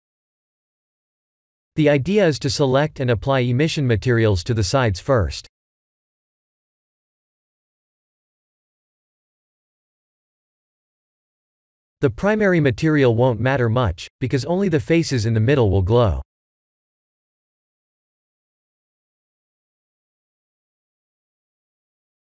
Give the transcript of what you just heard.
The idea is to select and apply emission materials to the sides first. The primary material won't matter much, because only the faces in the middle will glow.